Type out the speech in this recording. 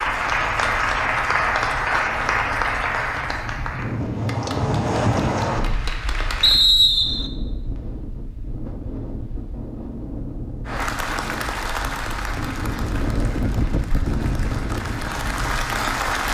(no speech)